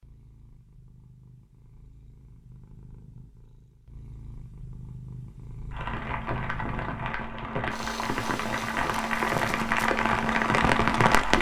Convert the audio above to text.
(no speech)